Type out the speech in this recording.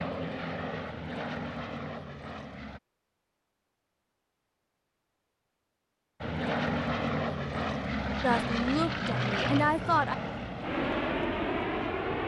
Just looked at me, and I thought